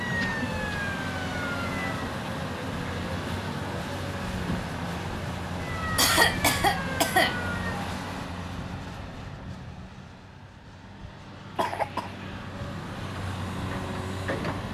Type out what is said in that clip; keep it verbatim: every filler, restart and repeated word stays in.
(no speech)